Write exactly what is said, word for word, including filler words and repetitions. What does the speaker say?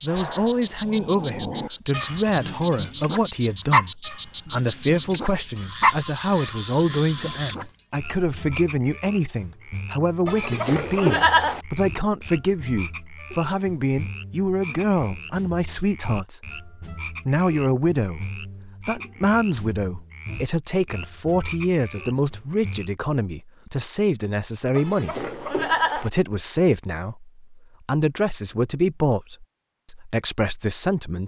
There was always hanging over him the dread horror of what he had done, and the fearful questioning as to how it was all going to end. I could have forgiven you anything, however wicked you'd been, but I can't forgive you for having been you were a girl and my sweetheart. Now you're a widow, that man's widow. It had taken forty years of the most rigid economy to save the necessary money, but it was saved now, and the dresses were to be bought. Expressed this sentiment